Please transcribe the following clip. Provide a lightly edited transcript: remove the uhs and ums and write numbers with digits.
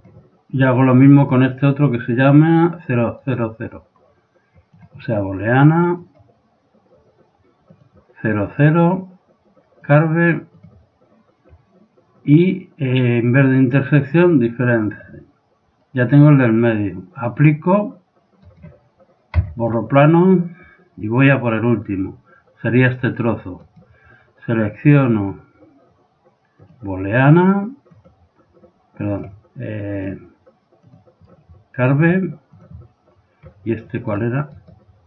Y hago lo mismo con este otro que se llama 000. O sea, booleana 00 carve y en vez de intersección, diferencia. Ya tengo el del medio. Aplico, borro plano y voy a por el último. Sería este trozo. Selecciono booleana, carve, y este ¿cuál era?